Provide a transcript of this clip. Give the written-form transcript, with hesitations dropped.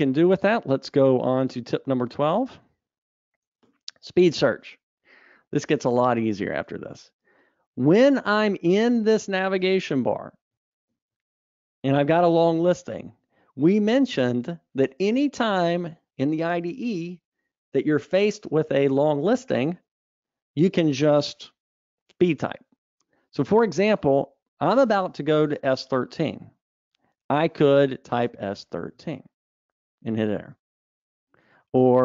can do with that, let's go on to tip number 12. Speed search. This gets a lot easier after this. When I'm in this navigation bar and I've got a long listing, we mentioned that anytime in the IDE that you're faced with a long listing, you can just speed type. So for example, I'm about to go to S13. I could type S13 and hit enter. Or